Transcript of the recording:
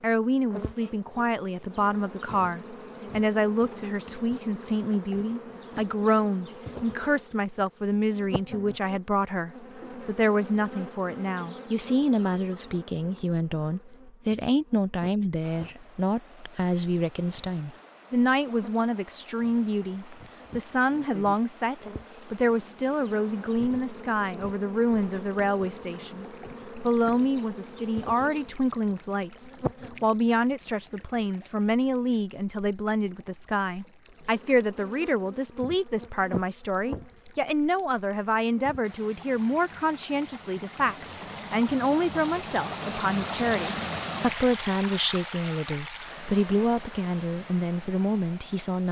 Arowhena was sleeping quietly at the bottom of the car, and as I looked at her sweet and saintly beauty, I groaned and cursed myself for the misery into which I had brought her. But there was nothing for it now. "You see, in a manner of speaking," he went on, "there ain't no time there, not as we reckons time." The night was one of extreme beauty. The sun had long set, but there was still a rosy gleam in the sky over the ruins of the railway station. Below me was the city already twinkling with lights, while beyond it stretched the plains for many a league until they blended with the sky. I fear that the reader will disbelieve this part of my story, yet in no other have I endeavored to adhere more conscientiously to facts, and can only throw myself upon his charity. Cuthbert's hand was shaking a little, but he blew out the candle, and then for a moment he saw